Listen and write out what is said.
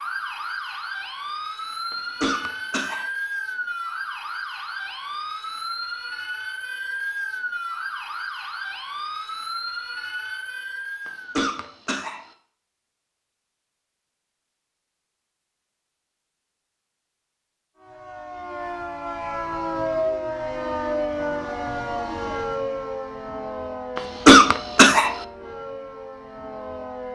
(no speech)